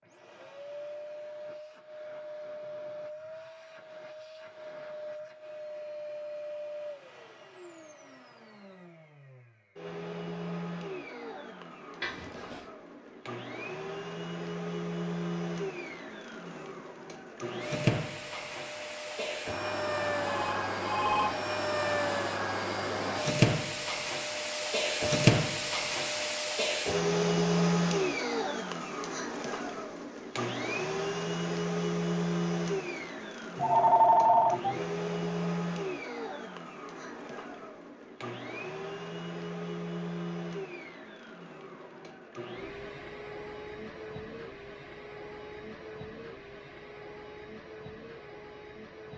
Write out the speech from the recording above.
(no speech)